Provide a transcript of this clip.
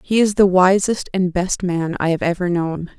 He is the wisest and best man I have ever known.